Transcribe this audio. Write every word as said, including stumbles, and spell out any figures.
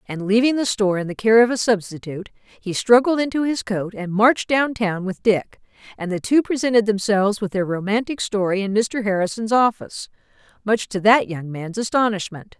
and leaving the store in the care of a substitute, he struggled into his coat and marched downtown with Dick, and the two presented themselves with their romantic story in Mister Harrison's office, much to that young man's astonishment.